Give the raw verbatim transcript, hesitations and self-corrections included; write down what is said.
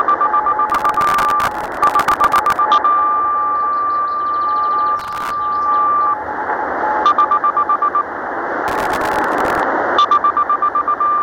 (no speech)